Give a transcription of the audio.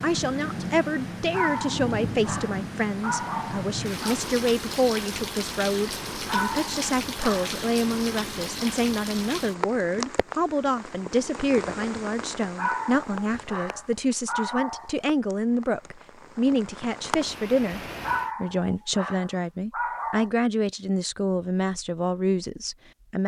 I shall not ever dare to show my face to my friends. I wish you had missed your way before you took this road." And he fetched a sack of pearls that lay among the rushes, and saying not another word, hobbled off and disappeared behind a large stone. Not long afterwards, the two sisters went to angle in the brook, meaning to catch fish for dinner, rejoined Chauvelin dryly. "I graduated in the school of a master of all ruses,